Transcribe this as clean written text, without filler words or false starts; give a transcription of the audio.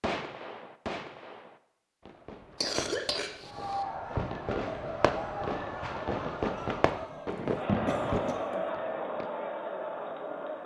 (no speech)